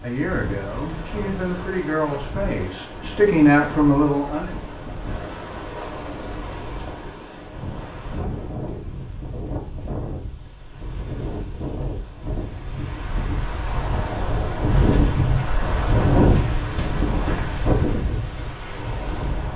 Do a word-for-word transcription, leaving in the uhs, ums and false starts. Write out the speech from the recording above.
A year ago, she had been a pretty girl's face, sticking out from a little under.